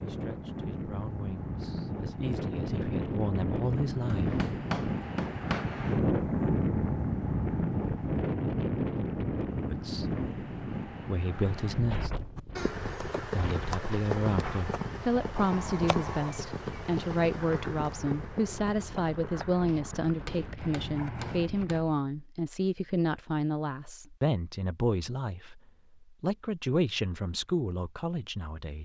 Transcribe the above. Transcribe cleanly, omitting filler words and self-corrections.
He stretched his brown wings as easily as if he had worn them all his life. That's where he built his nest and lived happily ever after. Philip promised to do his best and to write word to Robson, who, satisfied with his willingness to undertake the commission, bade him go on and see if he could not find the lass. Event in a boy's life, like graduation from school or college nowadays.